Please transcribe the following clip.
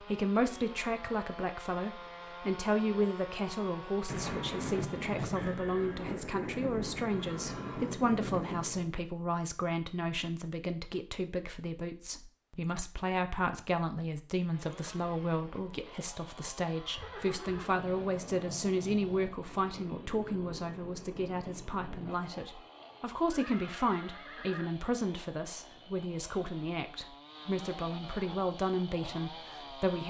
He can mostly track like a blackfellow, and tell you whether the cattle or horses which he sees the tracks of are belonging to his country or a stranger's. It's wonderful how soon people rise grand notions and begin to get too big for their boots. We must play our parts gallantly as demons of this lower world, or get hissed off the stage. First thing father always did as soon as any work or fighting or talking was over was to get out his pipe and light it. Of course he can be fined, even imprisoned for this, when he is caught in the act. Miserable and pretty well done and beaten, though we